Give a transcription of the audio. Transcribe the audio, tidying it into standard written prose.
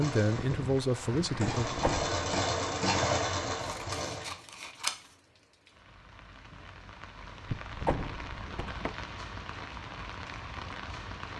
And then intervals of felicity.